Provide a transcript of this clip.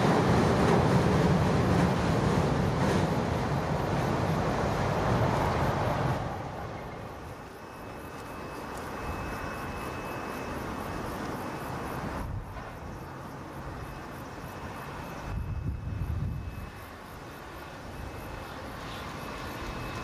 (no speech)